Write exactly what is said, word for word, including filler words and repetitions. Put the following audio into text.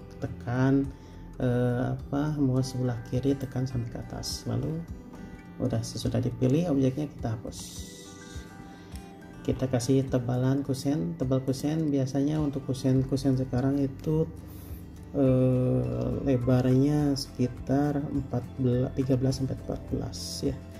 tekan eh, apa mouse sebelah kiri, tekan sampai ke atas, lalu udah sesudah dipilih objeknya kita hapus. Kita kasih tebalan kusen, tebal kusen. Biasanya untuk kusen-kusen sekarang itu eh, lebarnya sekitar empat belas, tiga belas sampai empat belas ya.